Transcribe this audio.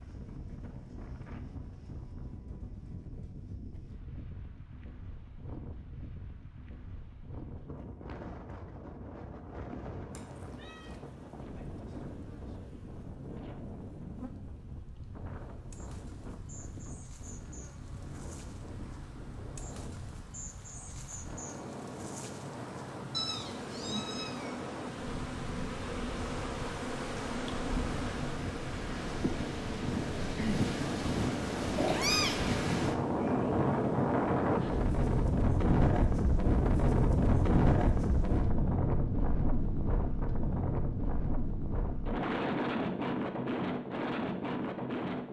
(no speech)